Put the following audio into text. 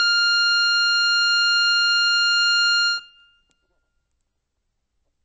(no speech)